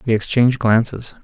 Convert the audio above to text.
We exchanged glances.